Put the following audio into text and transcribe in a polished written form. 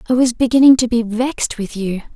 I was beginning to be vexed with you.